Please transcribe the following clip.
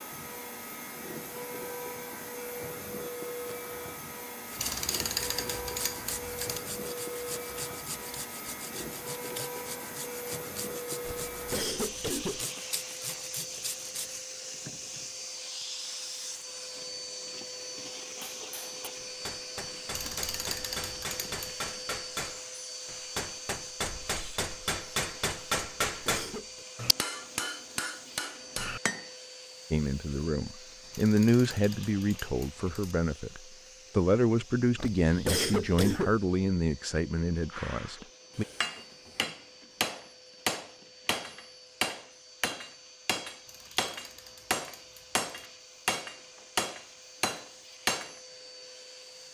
Came into the room, and the news had to be retold for her benefit. The letter was produced again, and she joined heartily in the excitement it had caused.